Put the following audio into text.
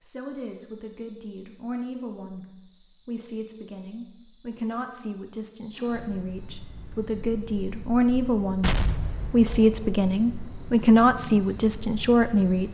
So it is with a good deed or an evil one. We see its beginning. We cannot see what distant shore it may reach. With a good deed or an evil one. We see its beginning. We cannot see what distant shore it may reach.